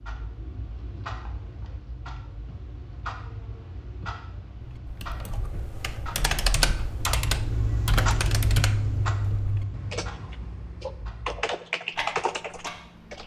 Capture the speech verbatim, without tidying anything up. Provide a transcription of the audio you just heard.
(no speech)